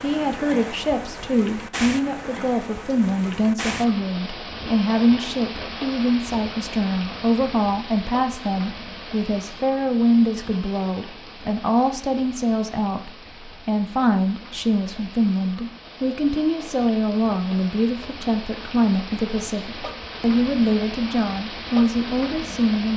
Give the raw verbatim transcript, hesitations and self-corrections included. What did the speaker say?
He had heard of ships, too, beating up the Gulf of Finland against a head wind, and having a ship heave in sight astern, overhaul, and pass them with as fair a wind as could blow, and all studding sails out, and find she was from Finland. We continued sailing along in the beautiful temperate climate of the Pacific, and he would leave it to John, who was the oldest seaman aboard.